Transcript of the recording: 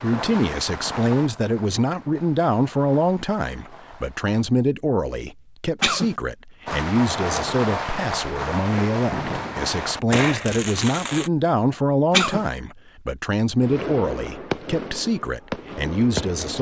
Rutinius explains that it was not written down for a long time, but transmitted orally, kept secret, and used as a sort of password among the elect. This explains that it was not written down for a long time, but transmitted orally, kept secret, and used as a